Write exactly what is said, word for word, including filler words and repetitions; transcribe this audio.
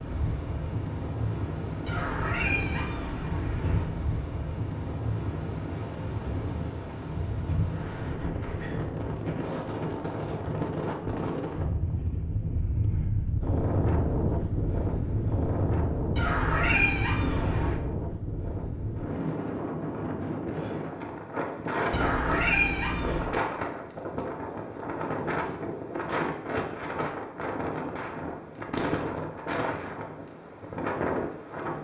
(no speech)